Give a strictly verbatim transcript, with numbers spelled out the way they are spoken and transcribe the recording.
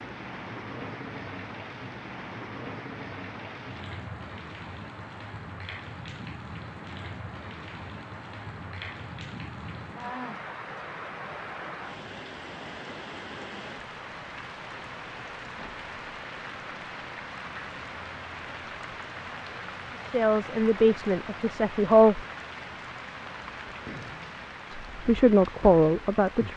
Cells in the basement of the city hall. We should not quarrel about the